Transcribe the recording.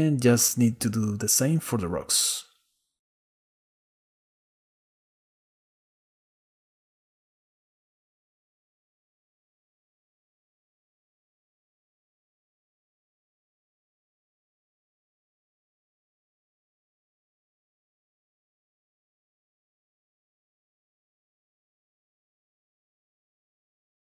And just need to do the same for the rocks.